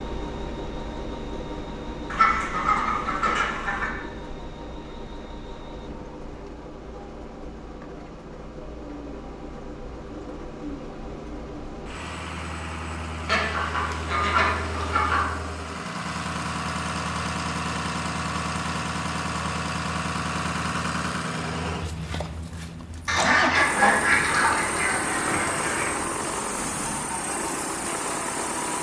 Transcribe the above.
(no speech)